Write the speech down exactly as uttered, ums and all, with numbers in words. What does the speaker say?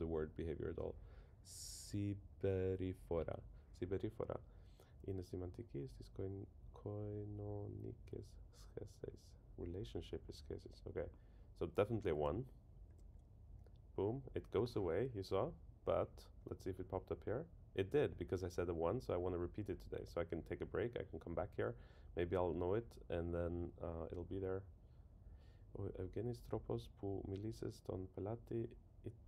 the word behavioral. Siberifora. Siberifora. In the semanticis, this koinoniques scheses. Relationship scheses. Okay. So definitely one. Boom. It goes away, you saw. But let's see if it popped up here. It did, because I said a one, so I want to repeat it today. So I can take a break, I can come back here. Maybe I'll know it, and then uh, it'll be there. Eugenis tropos pu milices ton pelati